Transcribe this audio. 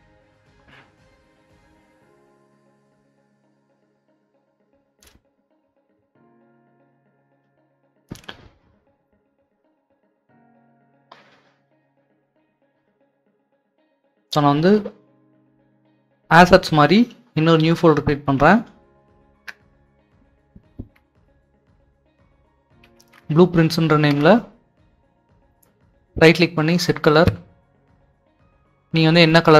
So நான் வந்து assets மாதிரி இன்னொரு நியூ ஃபோல்டர் கிரியேட் பண்ணுறேன். ப்ளூ பிரிண்ட்ஸ்ன்ற நேமில் ரைட் கிளிக் பண்ணி செட் கலர். நீங்கள் வந்து என்ன கலர்